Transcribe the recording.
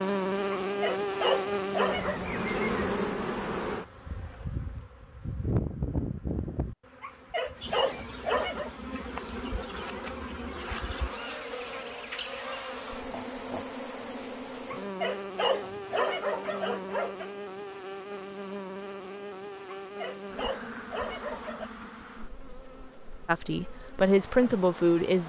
But his principal food is